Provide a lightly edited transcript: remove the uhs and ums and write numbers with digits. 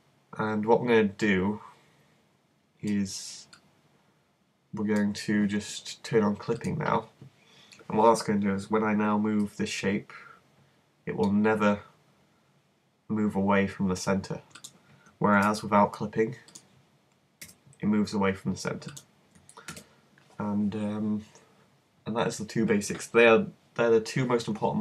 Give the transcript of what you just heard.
And what I'm going to do is we're going to just turn on clipping now. And what that's going to do is when I now move this shape, it will never move away from the center. Whereas without clipping, it moves away from the center. And that is the two basics. They're the two most important